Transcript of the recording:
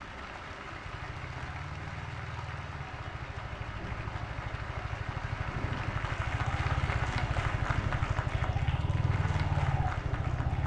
(no speech)